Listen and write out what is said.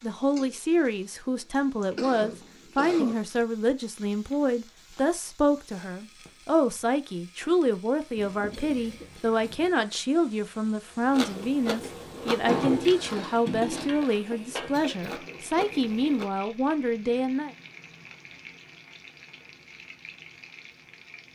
the holy Ceres, whose temple it was, finding her so religiously employed, thus spoke to her. O Psyche, truly worthy of our pity, though I cannot shield you from the frowns of Venus, yet I can teach you how best to allay her displeasure. Psyche meanwhile wandered day and night.